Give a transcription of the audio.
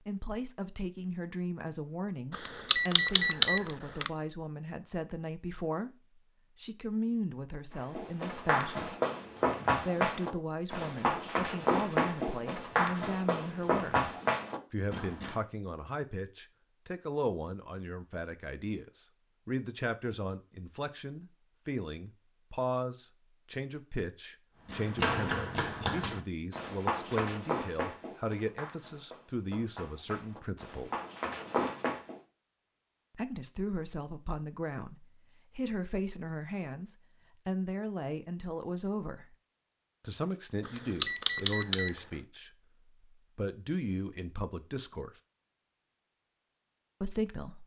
In place of taking her dream as a warning, and thinking over what the wise woman had said the night before, she communed with herself in this fashion. There stood the wise woman, looking all around the place and examining her work. If you have been talking on a high pitch, take a low one on your emphatic ideas. Read the chapters on inflection, feeling, pause, change of pitch, change of tempo. Each of these will explain in detail how to get emphasis through the use of a certain principle. Agnes threw herself upon the ground, hid her face in her hands, and there lay until it was over. To some extent you do, in ordinary speech. But do you in public discourse? A signal.